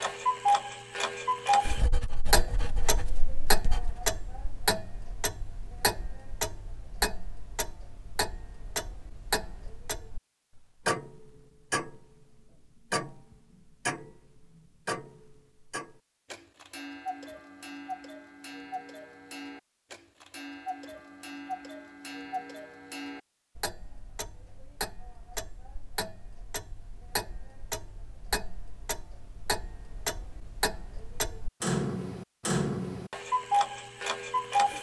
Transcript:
(no speech)